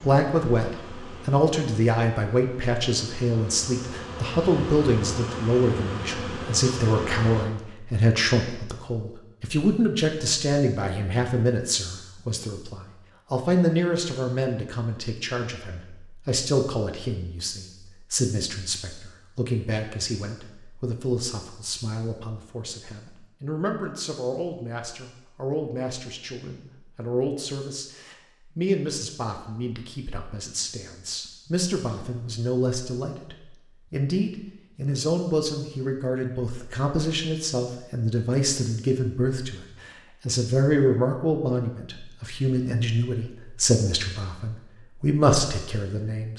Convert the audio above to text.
Black with wet, and altered to the eye by white patches of hail and sleet, the huddled buildings looked lower than usual, as if they were cowering and had shrunk with the cold. "If you wouldn't object to standing by him half a minute, sir," was the reply, "I'll find the nearest of our men to come and take charge of him. I still call it him, you see," said Mr. Inspector, looking back as he went, with a philosophical smile upon the force of habit. "In remembrance of our old master's children, and our old service, me and Mrs. Boffin mean to keep it up as it stands." Mr. Boffin was no less delighted. Indeed, in his own bosom he regarded both the composition itself and the device that had given birth to it as a very remarkable monument of human ingenuity. Said Mr. Boffin, "We must take care of the names.